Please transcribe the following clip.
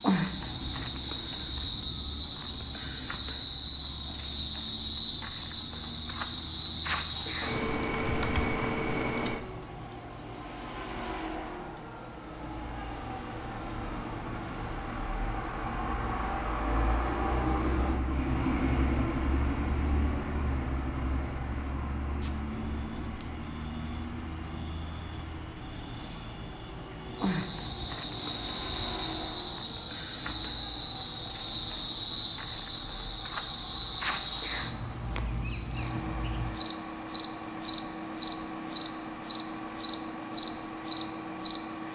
(no speech)